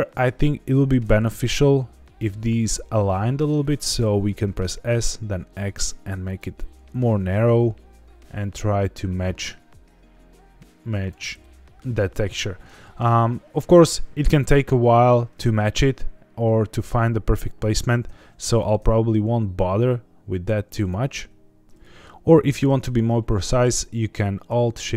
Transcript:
I think it will be beneficial if these aligned a little bit, so we can press S, then X, and make it more narrow and try to match that texture. Of course, it can take a while to match it or to find the perfect placement, so I'll probably won't bother with that too much. Or if you want to be more precise, you can Alt-Shift